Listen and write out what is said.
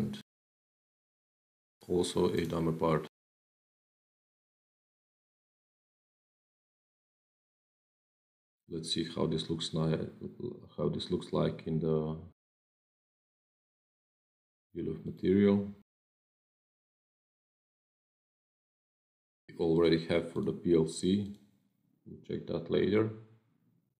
Also a dummy part. Let's see how this looks like in the bill of material. We already have for the PLC. We'll check that later.